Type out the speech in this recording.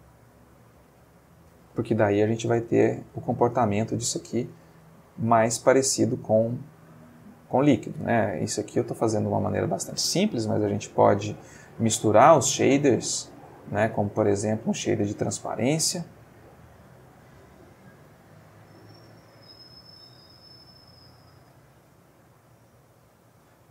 Porque daí a gente vai ter o comportamento disso aqui mais parecido com líquido, né? Isso aqui eu estou fazendo de uma maneira bastante simples, mas a gente pode misturar os shaders, né? Como por exemplo um shader de transparência.